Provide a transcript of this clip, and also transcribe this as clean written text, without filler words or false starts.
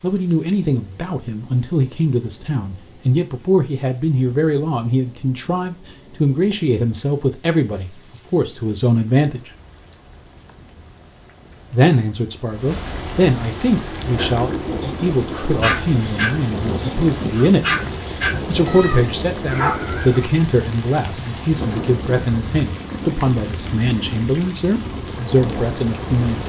Nobody knew anything about him until he came to this town, and yet before he had been here very long he had contrived to ingratiate himself with everybody, of course to his own advantage." "Then," answered Spargo, "then I think we shall be able to put our hands on the man who is supposed to be in it." Mr. Quarterpage set down the decanter and glass and hastened to give Breton his hand. "Put upon by this man Chamberlain, sir?" observed Breton a few minutes